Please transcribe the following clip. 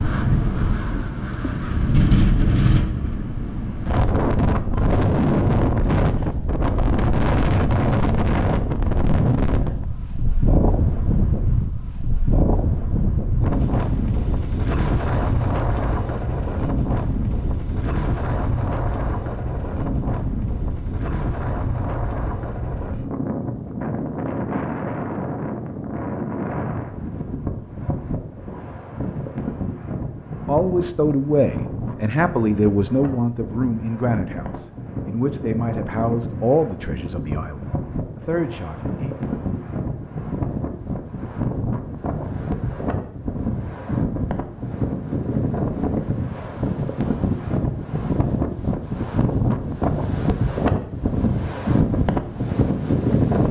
All was stowed away, and happily there was no want of room in Granite House, in which they might have housed all the treasures of the island. A third shot had came.